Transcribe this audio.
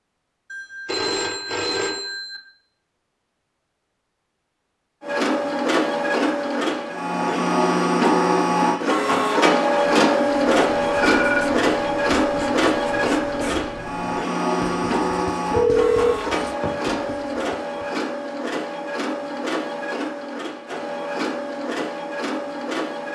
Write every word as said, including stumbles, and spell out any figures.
(no speech)